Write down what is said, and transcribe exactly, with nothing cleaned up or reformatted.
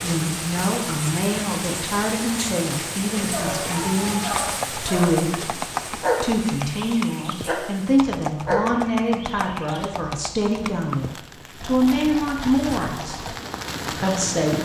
You know, a man will get tired of himself, even if he's condemned to, to continual, and think of that long-headed typewriter for a steady going. To a man like Morris of Satan,